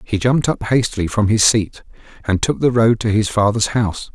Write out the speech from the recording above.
He jumped up hastily from his seat and took the road to his father's house.